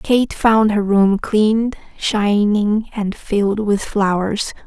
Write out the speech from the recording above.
Kate found her room cleaned, shining, and filled with flowers.